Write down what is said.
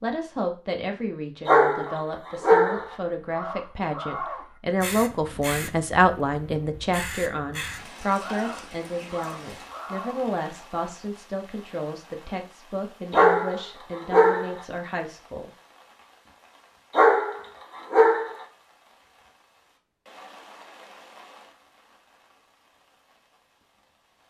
Let us hope that every region will develop the silent photographic pageant in a local form as outlined in the chapter on progress and endowment. Nevertheless, Boston still controls the textbook in English and dominates our high school.